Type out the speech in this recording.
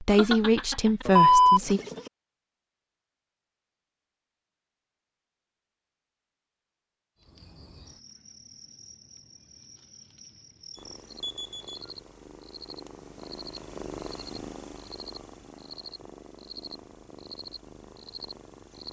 Daisy reached him first and seized